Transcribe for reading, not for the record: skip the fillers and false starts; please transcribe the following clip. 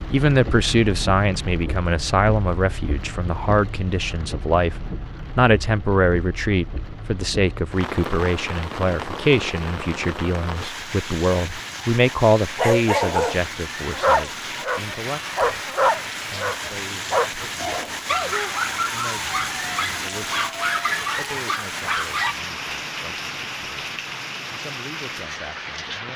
Even the pursuit of science may become an asylum of refuge from the hard conditions of life, not a temporary retreat for the sake of recuperation and clarification in future dealings with the world. We may call the phase of objective foresight intellectual, and the phase of but there is no separation. In some legal transactions,